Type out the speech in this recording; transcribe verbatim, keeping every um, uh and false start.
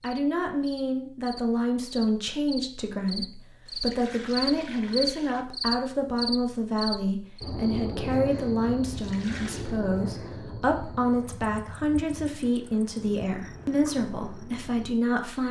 I do not mean that the limestone changed to granite, but that the granite had risen up out of the bottom of the valley and had carried the limestone, I suppose, up on its back hundreds of feet into the air. Miserable if I do not find